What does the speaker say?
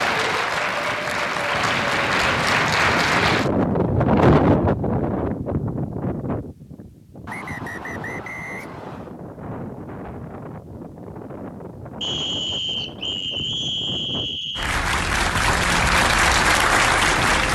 (no speech)